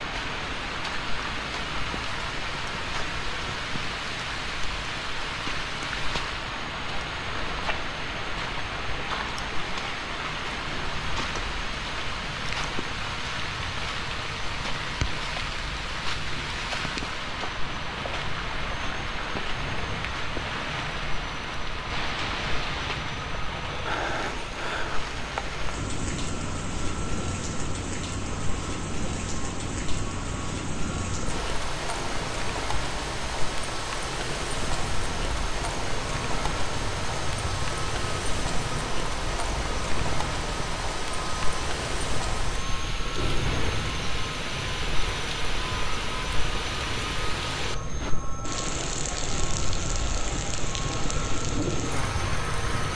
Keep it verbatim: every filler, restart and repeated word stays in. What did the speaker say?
(no speech)